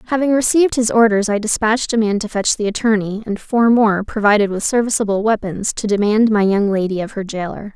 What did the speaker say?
Having received his orders, I dispatched a man to fetch the attorney, and 4 more, provided with serviceable weapons, to demand my young lady of her jailer.